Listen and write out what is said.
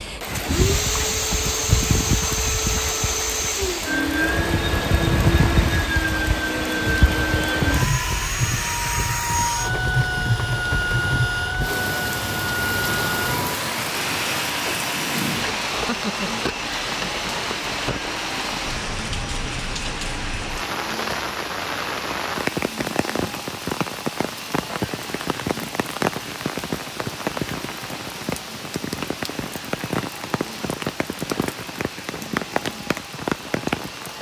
(no speech)